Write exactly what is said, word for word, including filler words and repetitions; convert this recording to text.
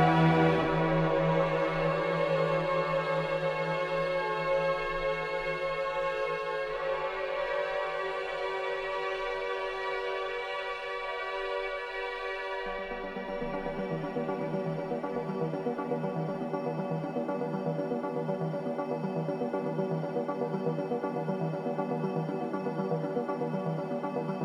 (no speech)